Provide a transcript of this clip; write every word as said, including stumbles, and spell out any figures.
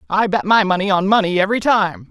I bet my money on money every time.